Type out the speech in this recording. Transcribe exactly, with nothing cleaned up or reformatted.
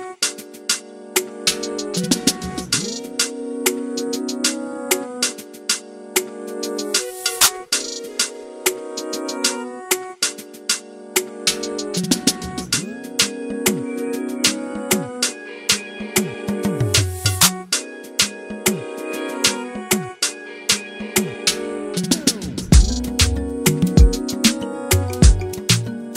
(no speech)